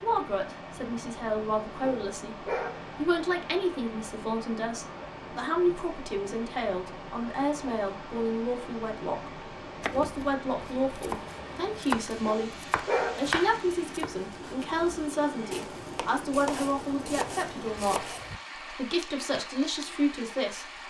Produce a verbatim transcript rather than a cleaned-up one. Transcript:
Margaret, said Missus Hale rather querulously, you won't like anything Mister Thornton does. The Hamley property was entailed on the heirs male born in lawful wedlock. Was the wedlock lawful? Thank you, said Molly, and she left Missus Gibson in careless uncertainty as to whether her offer would be accepted or not. The gift of such delicious fruit as this